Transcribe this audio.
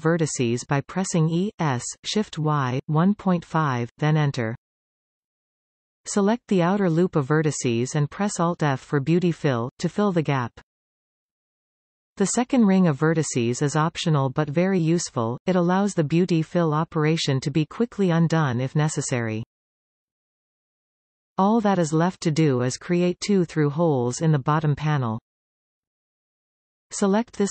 vertices by pressing E, S, Shift Y, 1.5, then Enter. Select the outer loop of vertices and press Alt F for Beauty Fill, to fill the gap. The second ring of vertices is optional but very useful. It allows the beauty fill operation to be quickly undone if necessary. All that is left to do is create 2 through holes in the bottom panel. Select this